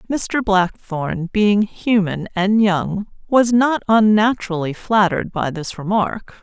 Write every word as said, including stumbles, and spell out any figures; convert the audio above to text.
Mister Blackthorne, being human and young, was not unnaturally flattered by this remark,